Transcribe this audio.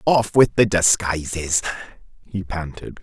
Off with the disguises, he panted.